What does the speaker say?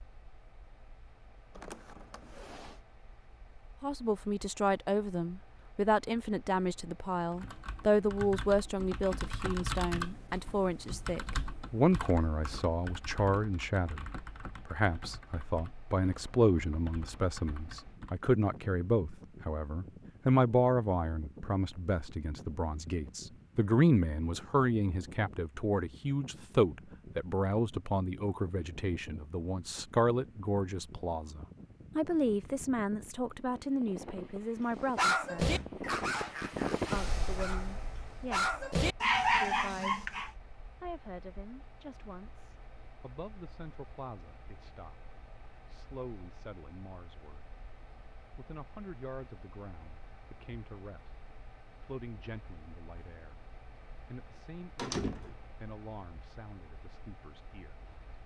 Possible for me to stride over them, without infinite damage to the pile, though the walls were strongly built of hewn stone, and 4 inches thick. One corner I saw was charred and shattered, perhaps, I thought, by an explosion among the specimens. I could not carry both, however, and my bar of iron promised best against the bronze gates. The green man was hurrying his captive toward a huge thoat that browsed upon the ochre vegetation of the once scarlet, gorgeous plaza. I believe this man that's talked about in the newspapers is my brother, sir. Asked the woman. Yes, he replied. I have heard of him, just once. Above the central plaza, it stopped, slowly settling Marsward. Within 100 yards of the ground, it came to rest, floating gently in the light air. And at the same instant, an alarm sounded at the sleeper's ear.